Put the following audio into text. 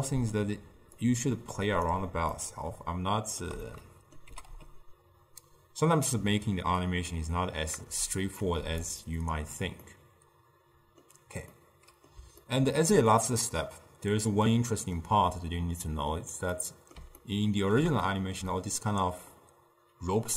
things that you should play around about yourself. I'm not. Sometimes making the animation is not as straightforward as you might think. Okay, and as a last step, there is one interesting part that you need to know. It's that in the original animation, all this kind of ropes